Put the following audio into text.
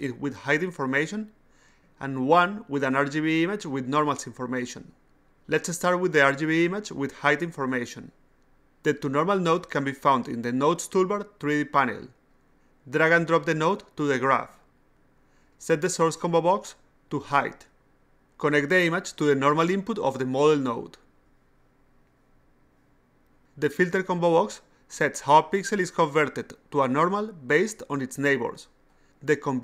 with hide information, and one with an RGB image with normals information. Let's start with the RGB image with hide information. The toNormal node can be found in the Nodes toolbar 3D panel. Drag and drop the node to the graph. Set the source combo box to hide. Connect the image to the normal input of the model node. The filter combo box sets how a pixel is converted to a normal based on its neighbors. The